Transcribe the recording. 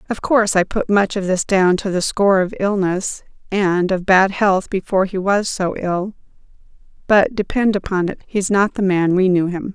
Of course, I put much of this down to the score of illness and of bad health before he was so ill. But depend upon it, he's not the man we knew him.